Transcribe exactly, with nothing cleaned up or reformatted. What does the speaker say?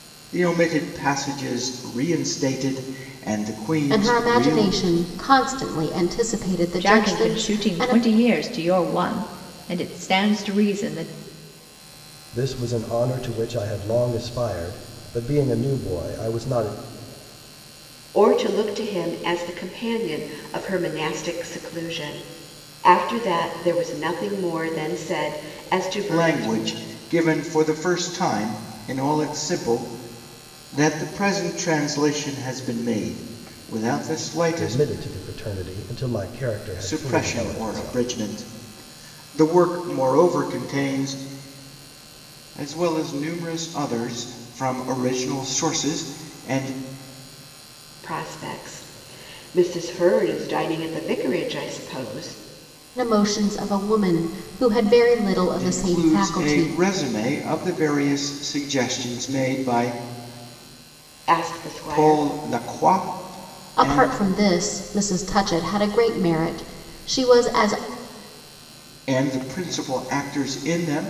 The omitted passages reinstated, and the Queen's And her imagination real... constantly anticipated the Jack judgment. Jack has been shooting twenty years to your one, and it stands to reason that... This was an honor to which I had long aspired, but being a new boy, I was not... A... Or to look to him as the companion of her monastic seclusion. After that, there was nothing more then said as to... Language given for the first time, in all its simple, that the present translation has been made without the slightest admitted to the fraternity until my character had suppression or abridgment. The work, moreover, contains, as well as numerous others from original sources and prospects. Missus Hurd is dining at the vicarage, I suppose. Emotions of a woman who had very little of the same faculty. A resume of the various suggestions made by Asked the squire. Paul Lacroix. Apart from this, Missus Touchett had a great merit. She was as... And the principal actors in them